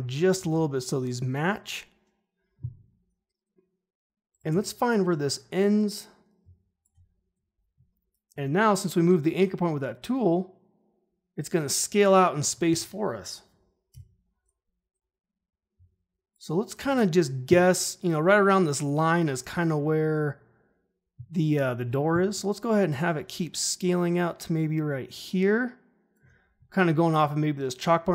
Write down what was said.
just a little bit so these match. And let's find where this ends. And now, since we moved the anchor point with that tool, it's going to scale out in space for us. So let's kind of just guess, you know, right around this line is kind of where the door is. So let's go ahead and have it keep scaling out to maybe right here. Kind of going off of maybe this chalkboard.